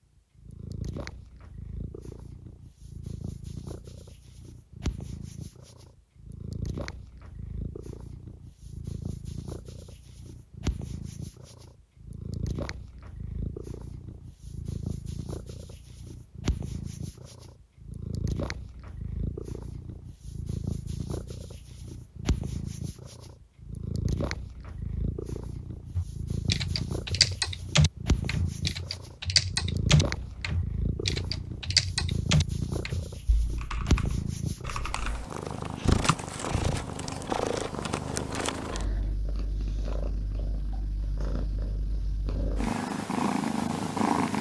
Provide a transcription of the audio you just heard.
(no speech)